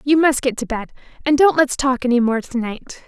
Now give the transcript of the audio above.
You must get to bed, and don't let's talk any more tonight.